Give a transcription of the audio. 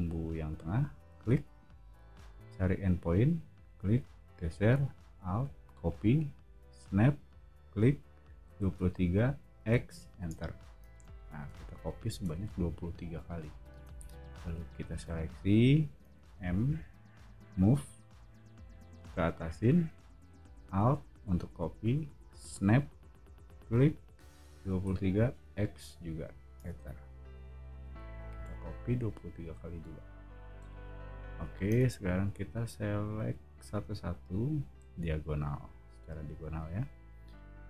tunggu yang tengah, klik, cari endpoint, klik, geser, alt, copy, snap, klik, 23, X, enter. Nah, kita copy sebanyak 23 kali. Lalu kita seleksi, M, move, ke atasin, alt untuk copy, snap, klik, 23, X juga, enter. Kita copy 23 kali juga. Oke, sekarang kita select satu-satu diagonal, secara diagonal ya.